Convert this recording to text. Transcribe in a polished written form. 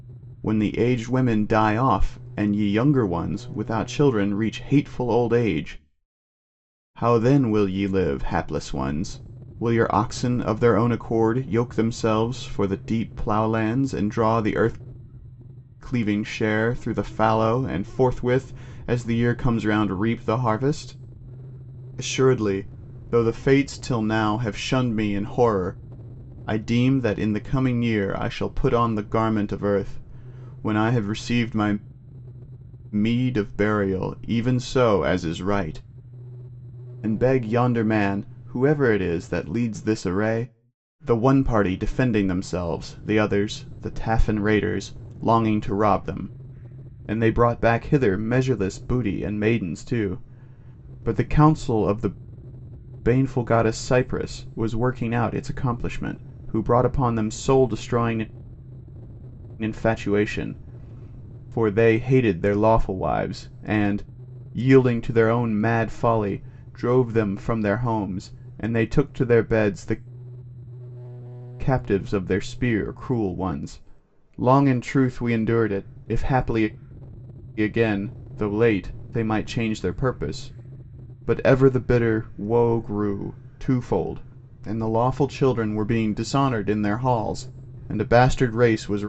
When the aged women die off, and ye younger ones without children reach hateful old age, how then will ye live, hapless ones? Will your oxen of their own accord yoke themselves for the deep ploughlands and draw the earth cleaving share through the fallow, and forthwith, as the year comes round, reap the harvest? Assuredly, though the Fates till now have shunned me in horror, I deem that in the coming year I shall put on the garment of earth, when I have received my meed of burial, even so as is right, and beg yonder man, whoever it is that leads this array, the one party defending themselves, the others, the Taphan raiders, longing to rob them. And they brought back hither measureless booty and maidens too. But the counsel of the baneful goddess Cypris was working out its accomplishment, who brought upon them soul-destroying infatuation, for they hated their lawful wives, and, yielding to their own mad folly, drove them from their homes, and they took to their beds the captives of their spear, cruel ones. Long in truth we endured it, if haply again, though late, they might change their purpose. But ever the bitter woe grew twofold, and the lawful children were being dishonoured in their halls, and a bastard race was